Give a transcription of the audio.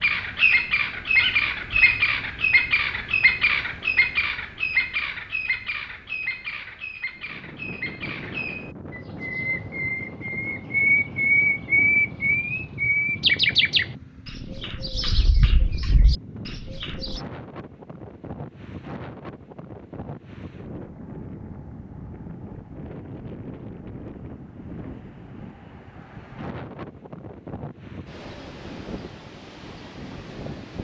(no speech)